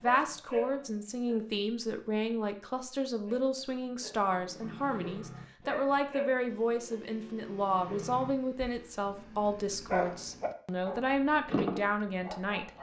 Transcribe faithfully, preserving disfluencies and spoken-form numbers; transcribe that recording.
Vast chords and singing themes that rang like clusters of little swinging stars, and harmonies that were like the very voice of infinite law, resolving within itself all discords. Know that I am not coming down again tonight.